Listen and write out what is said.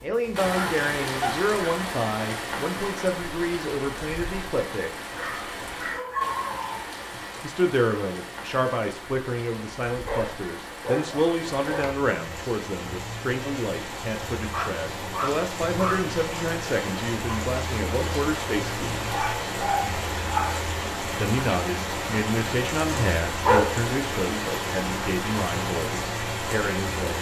Alien Bomb bearing 015, 1.7 degrees over plane of the ecliptic. He stood there a moment, sharp eyes flickering over the silent clusters, then slowly sauntered down the ramp towards them with strangely light, cat-footed tread. For the last 579 seconds, he had been blasting at 1/4 space speed. Then he nodded, made a notation on the pad, and returned to his place like 10 gazing line boys, hair in his head.